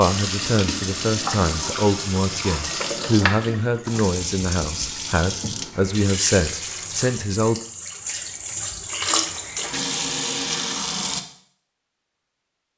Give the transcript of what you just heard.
had returned for the first time to old Noirtier, who, having heard the noise in the house, had, as we have said, sent his old